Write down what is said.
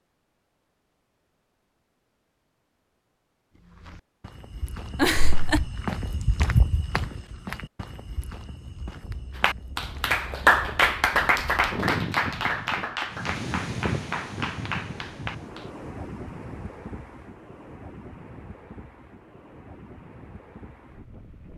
(no speech)